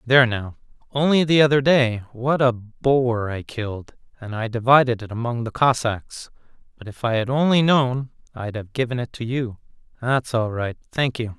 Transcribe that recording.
There now. Only the other day, what a boar I killed, and I divided it among the Cossacks. But if I had only known, I'd have given it to you. That's all right, thank you.